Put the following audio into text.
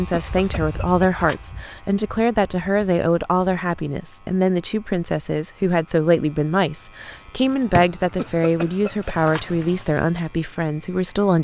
princess thanked her with all their hearts, and declared that to her they owed all their happiness, and then the two princesses, who had so lately been mice, came and begged that the fairy would use her power to release their unhappy friends who were still under